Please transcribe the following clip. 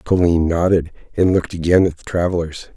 Colleen nodded and looked again at the travelers.